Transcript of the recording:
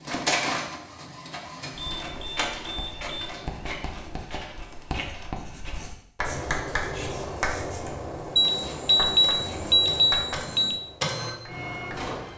(no speech)